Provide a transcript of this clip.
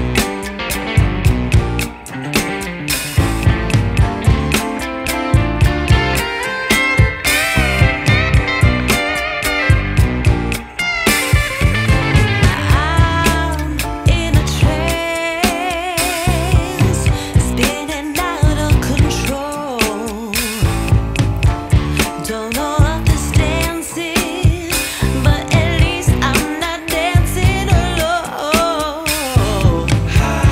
(no speech)